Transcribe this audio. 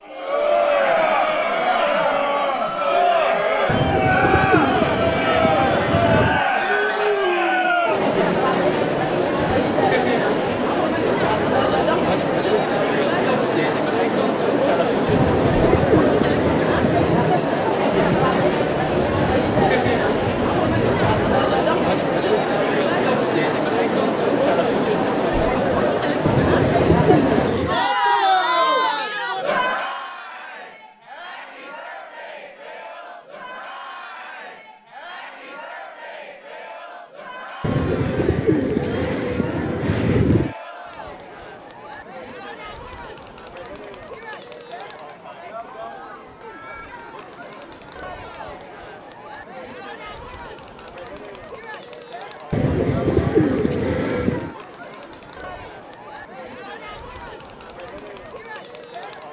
(no speech)